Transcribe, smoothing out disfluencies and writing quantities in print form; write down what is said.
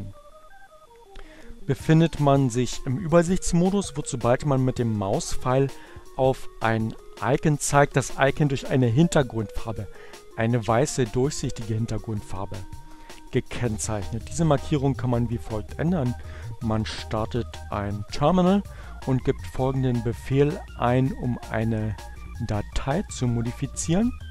befindet man sich im Übersichtsmodus, wo sobald man mit dem Mauspfeil auf ein Icon zeigt, das Icon durch eine Hintergrundfarbe, eine weiße durchsichtige Hintergrundfarbe, gekennzeichnet. Diese Markierung kann man wie folgt ändern. Man startet ein Terminal und gibt folgenden Befehl ein, um eine Datei zu modifizieren.